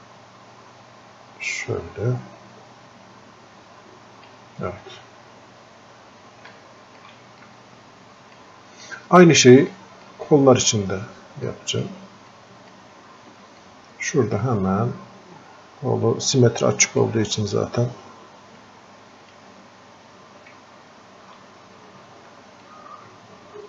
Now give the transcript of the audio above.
Şöyle. Evet. Aynı şeyi kollar için de yapacağım. Şurada hemen kolu simetri açık olduğu için zaten